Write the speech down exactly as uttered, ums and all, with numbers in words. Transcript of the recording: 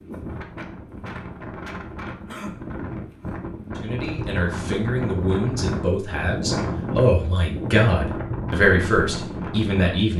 And are fingering the wounds in both halves? Oh my god. The very first, even that evening.